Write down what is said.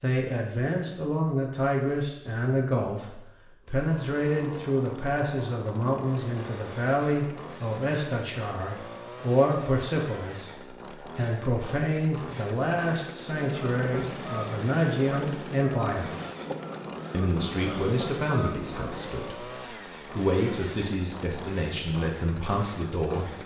They advanced along the Tigris and the Gulf, penetrated through the passes of the mountains into the valley of Estachar, or Persepolis, and profaned the last sanctuary of the Magian empire. In the street where Mr. Bounderby's house stood. The way to Sissy's destination led them past the door